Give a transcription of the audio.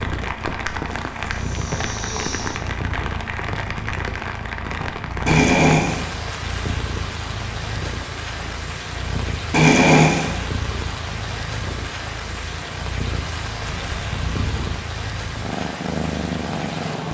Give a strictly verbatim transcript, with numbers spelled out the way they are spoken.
(no speech)